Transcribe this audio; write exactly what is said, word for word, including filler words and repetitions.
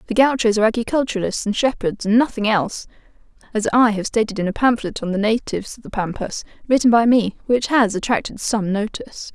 The Gauchos are agriculturalists and shepherds and nothing else, as I have stated in a pamphlet on the natives of the Pampas, written by me, which has attracted some notice.